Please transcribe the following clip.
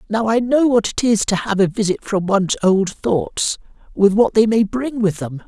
Now I know what it is to have a visit from one's old thoughts, with what they may bring with them.